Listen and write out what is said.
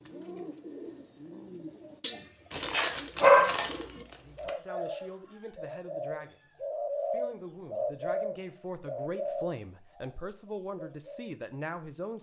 Down the shield even to the head of the dragon. Feeling the wound, the dragon gave forth a great flame, and Percival wondered to see that now his own